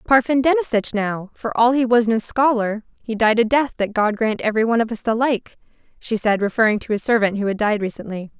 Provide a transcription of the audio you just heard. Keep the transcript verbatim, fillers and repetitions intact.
Parfen Denisich now, for all he was no scholar, he died a death that God grant every one of us the like, she said, referring to a servant who had died recently.